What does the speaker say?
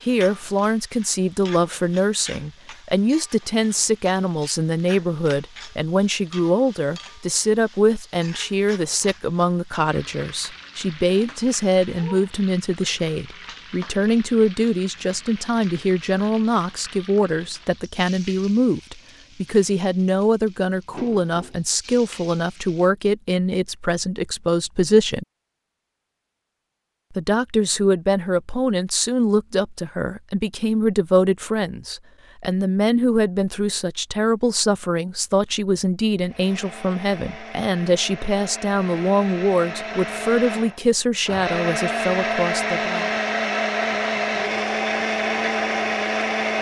Here, Florence conceived a love for nursing and used to tend sick animals in the neighborhood, and when she grew older, to sit up with and cheer the sick among the cottagers. She bathed his head and moved him into the shade, returning to her duties just in time to hear General Knox give orders that the cannon be removed, because he had no other gunner cool enough and skillful enough to work it in its present exposed position. The doctors who had been her opponents soon looked up to her and became her devoted friends, and the men who had been through such terrible sufferings thought she was indeed an angel from heaven, and as she passed down the long wards would furtively kiss her shadow as it fell across the back.